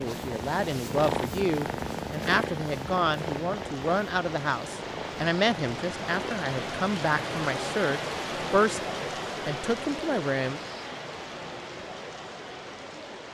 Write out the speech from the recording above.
with the Aladdin his love for you, and after they had gone, he wanted to run out of the house. And I met him just after I had come back from my search, first, and took him to my room